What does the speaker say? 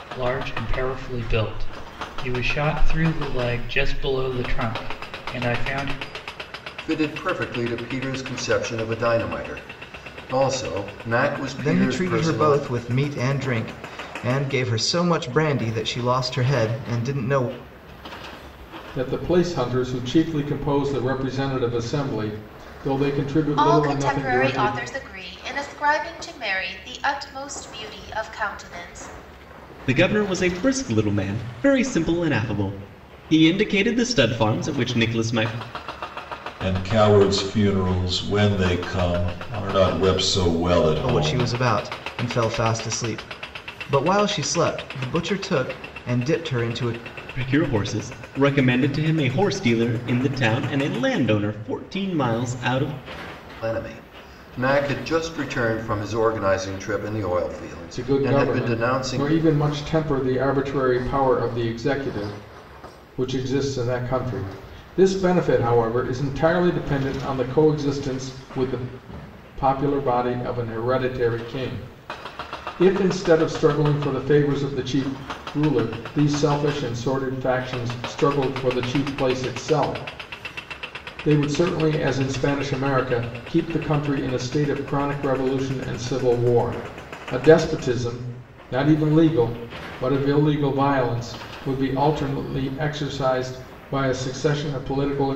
large and powerfully built. He was shot through the leg just below the trunk, and I found him fitted perfectly to Peter's conception of a dynamiter. Also, Mac was Peter's Then he treated her both with meat and drink, and gave her so much brandy that she lost her head and didn't know that the place hunters who chiefly compose the representative assembly, though they contribute little or nothing directly. All contemporary authors agree in ascribing to Mary the utmost beauty of countenance. The governor was a brisk little man, very simple and affable. He indicated the stud farms at which Nicholas might... And cowards' funerals, when they come, are not wept so well at home. What she was about, and fell fast asleep. But while she slept, the butcher took and dipped her into a... Procure horses, recommended to him a horse dealer in the town and a landowner 14 miles out of... Enemy. Mac had just returned from his organizing trip in the oil fields, and had been denouncing... nor even much temper the arbitrary power of the executive, which exists in that country. This benefit, however, is entirely dependent on the coexistence with the popular body of an hereditary king. If instead of struggling for the favors of the chief ruler, these selfish and sordid factions struggled for the chief place itself, they would certainly, as in Spanish America, keep the country in a state of chronic revolution and civil war. A despotism, not even legal, but of illegal violence, would be alternately exercised by a succession of political